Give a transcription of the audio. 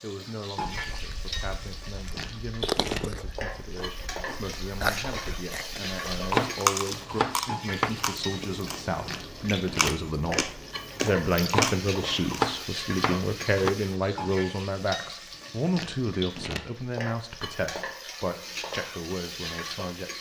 It was no longer necessary for Cabinet members to give into consideration most of them uncounted yet, and their owners always brought information to the soldiers of the South, never to those of the North. Their blankets and rubber sheets for sleeping were carried in light rolls on their backs. One or two of the officers opened their mouths to protest, but checked their words when they saw Jack's